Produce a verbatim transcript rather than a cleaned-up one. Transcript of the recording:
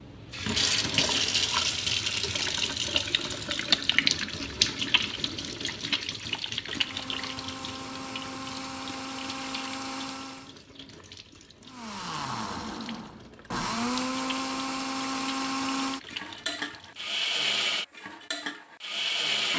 (no speech)